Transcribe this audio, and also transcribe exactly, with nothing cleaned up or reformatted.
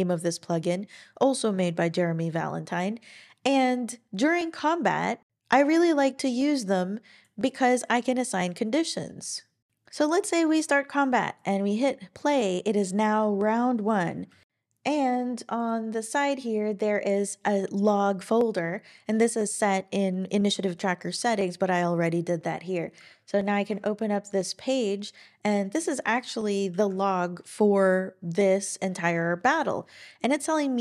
name of this plugin, also made by Jeremy Valentine. And during combat, I really like to use them because I can assign conditions. So let's say we start combat and we hit play. It is now round one. And on the side here, there is a log folder, and this is set in Initiative Tracker settings, but I already did that here. So now I can open up this page, and this is actually the log for this entire battle. And it's telling me